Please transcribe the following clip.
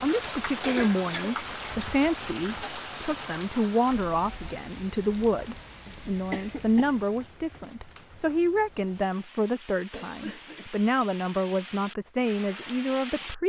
On this particular morning the fancy took them to wander off again into the wood. Annoyance the number was different, so he reckoned them for the third time, but now the number was not the same as either of the